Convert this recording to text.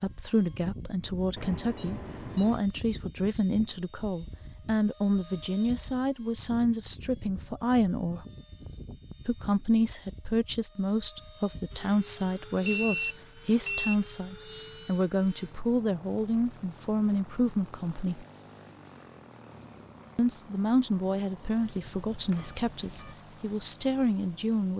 Up through the gap and toward Kentucky, more entries were driven into the coal, and on the Virginia side were signs of stripping for iron ore. 2 companies had purchased most of the town site where he was, his town site, and were going to pool their holdings and form an improvement company. The mountain boy had apparently forgotten his captors. He was staring at June